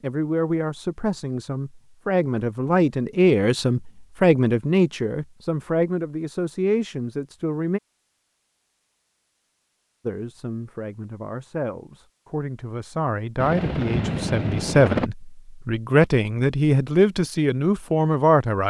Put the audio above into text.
Everywhere we are suppressing some fragment of light and air, some fragment of nature, some fragment of the associations that still remain. There's some fragment of ourselves. According to Vasari, died at the age of 77, regretting that he had lived to see a new form of art arise.